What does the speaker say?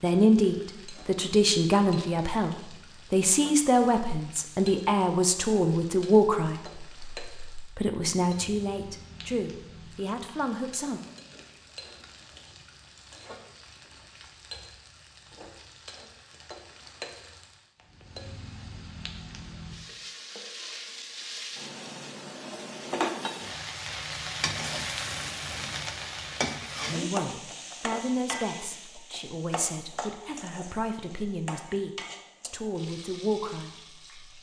Then indeed, the tradition gallantly upheld, they seized their weapons, and the air was torn with the war cry. But it was now too late. True, he had flung hooks up. No one, Father knows best, she always said, whatever her private opinion must be, torn with the war cry.